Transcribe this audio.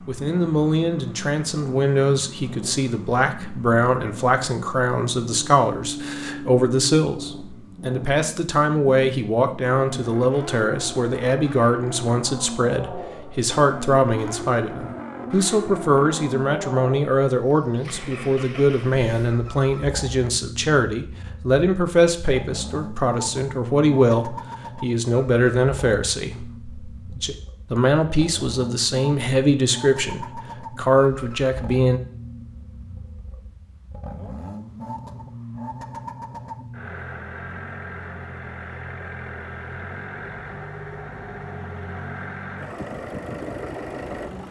Within the mullioned and transomed windows he could see the black, brown, and flaxen crowns of the scholars over the sills. And to pass the time away he walked down to the level terrace where the abbey gardens once had spread, his heart throbbing in spite of him. Whoso prefers either matrimony or other ordinance before the good of man and the plain exigence of charity, let him profess Papist or Protestant or what he will, he is no better than a Pharisee. The mantelpiece was of the same heavy description, carved with Jacobean.